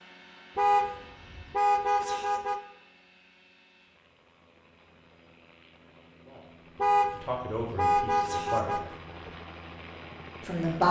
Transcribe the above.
Talk it over in pieces apart. From the